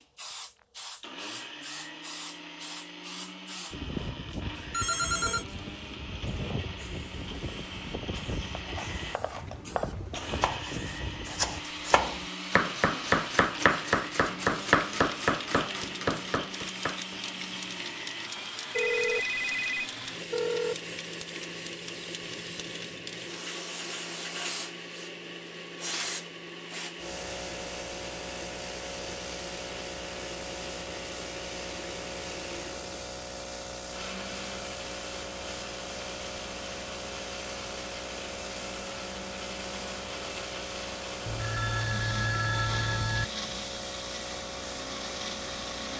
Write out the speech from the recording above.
(no speech)